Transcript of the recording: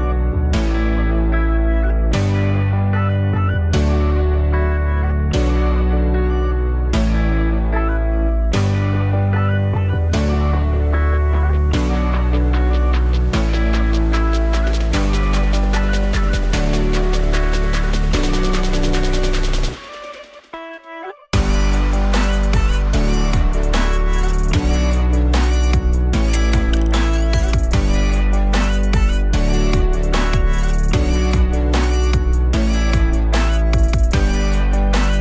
(no speech)